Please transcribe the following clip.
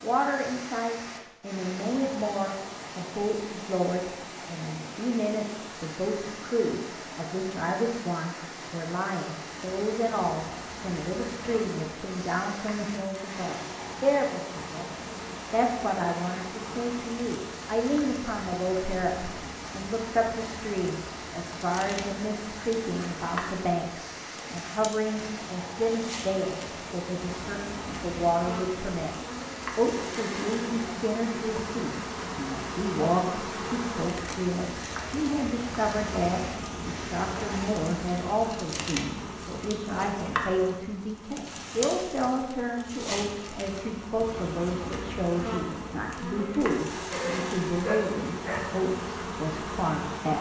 water inside, and in a minute more the boat is lowered, and in a few minutes the boat's crew, of which I was one, were lying, clothes and all, in a little stream that came down from the hills above. Terrible people. That's what I wanted to say to you. I leaned upon the low parapet and looked up the stream as far as the mist creeping about the banks and hovering as thin as veil over the surface the water would permit. Oats was leading Skinner to his feet. He walked, he spoke freely. He had discovered that Dr. Moore had also seen, but which I had failed to detect. The old fellow turned to Oates as he spoke of those that showed he not to be fooled, but to be waiting. Oates was quiet that